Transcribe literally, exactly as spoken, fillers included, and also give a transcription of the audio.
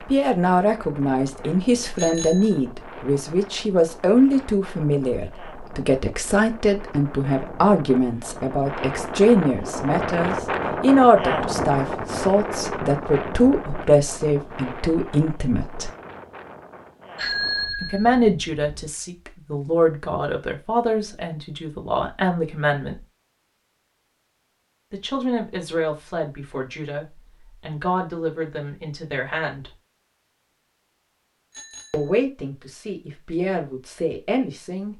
Pierre now recognized in his friend a need with which he was only too familiar, to get excited and to have arguments about extraneous matters in order to stifle thoughts that were too oppressive and too intimate. And commanded Judah to seek the Lord God of their fathers and to do the law and the commandment. The children of Israel fled before Judah, and God delivered them into their hand. Waiting to see if Pierre would say anything,